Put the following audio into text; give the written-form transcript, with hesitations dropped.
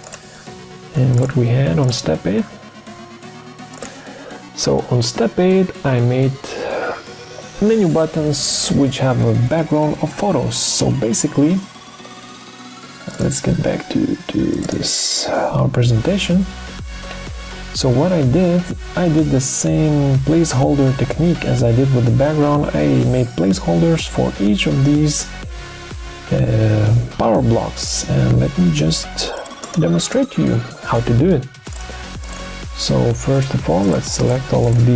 And what we had on step 8. So on step 8 I made menu buttons which have a background of photos. So basically, let's get back to this our presentation. So what I did the same placeholder technique as I did with the background. I made placeholders for each of these power blocks, and let me just demonstrate to you how to do it. So first of all, let's select all of these